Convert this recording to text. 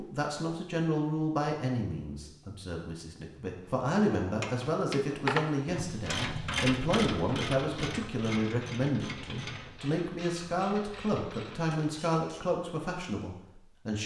"That's not a general rule by any means," observed Mrs. Nickleby, "for I remember, as well as if it was only yesterday, employing one that I was particularly recommended to make me a scarlet cloak at the time when scarlet cloaks were fashionable,